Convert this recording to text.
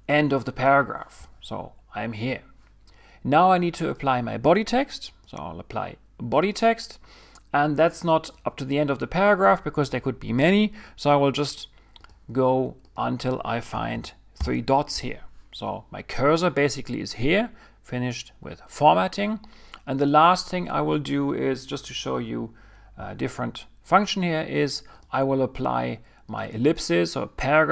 end of the paragraph. So I'm here. Now I need to apply my body text. So I'll apply body text. And that's not up to the end of the paragraph because there could be many. So I will just go until I find 3 dots here. So my cursor basically is here, finished with formatting. And the last thing I will do is, just to show you a different function here, is I will apply my ellipses or paragraph